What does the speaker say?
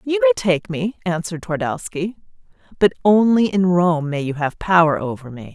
"You may take me," answered Twardowski, "but only in Rome may you have power over me."